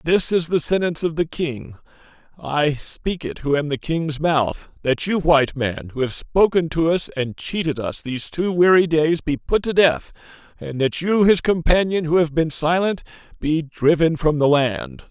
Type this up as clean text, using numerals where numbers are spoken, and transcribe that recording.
This is the sentence of the king. I speak it, who am the king's mouth, that you, white man, who have spoken to us and cheated us these 2 weary days, be put to death, and that you, his companion, who have been silent, be driven from the land.